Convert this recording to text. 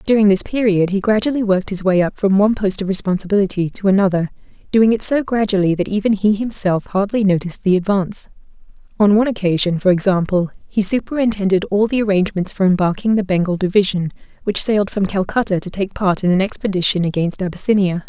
During this period, he gradually worked his way up from one post of responsibility to another, doing it so gradually that even he himself hardly noticed the advance. On one occasion, for example, he superintended all the arrangements for embarking the Bengal Division, which sailed from Calcutta to take part in an expedition against Abyssinia.